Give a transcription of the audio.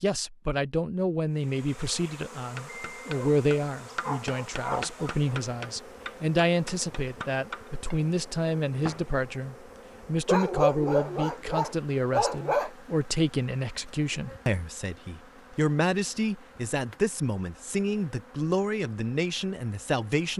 Yes, but I don't know when they may be proceeded on, or where they are, rejoined Traddles, opening his eyes. And I anticipate that, between this time and his departure, Mr. Micawber will be constantly arrested, or taken in execution. There, said he, your Majesty is at this moment singing the glory of the nation and the salvation